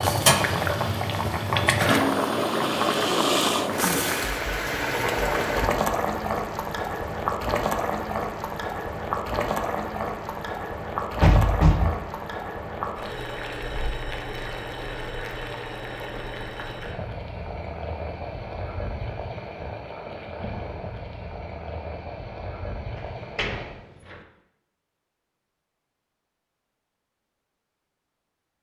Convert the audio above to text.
(no speech)